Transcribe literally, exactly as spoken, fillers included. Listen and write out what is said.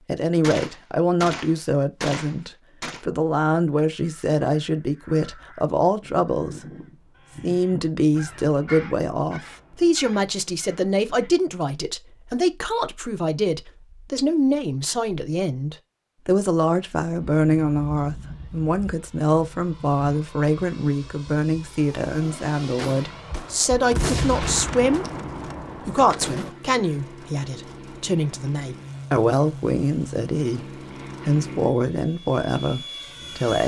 At any rate, I will not do so at present, for the land where she said I should be quit of all troubles seemed to be still a good way off. Please, your majesty, said the knave, I didn't write it, and they can't prove I did. There's no name signed at the end. There was a large fire burning on the hearth, and one could smell from far the fragrant reek of burning cedar and sandalwood. Said I could not swim? You can't swim, can you? He added, turning to the knave. Farewell, queen, said he, henceforward and forever, till